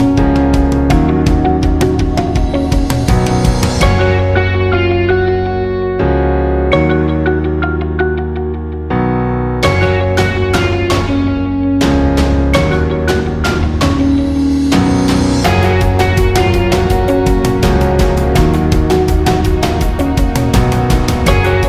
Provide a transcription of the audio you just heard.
(no speech)